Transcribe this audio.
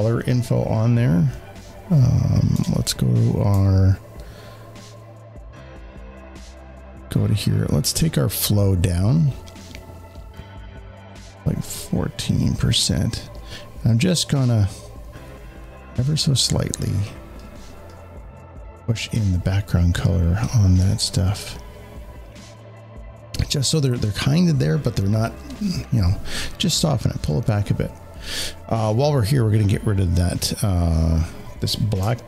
color info on there. Let's go to here. Let's take our flow down like 14%. I'm just gonna ever so slightly push in the background color on that stuff, just so they're kind of there, but they're not, you know, just soften it, pull it back a bit. While we're here, we're going to get rid of that this black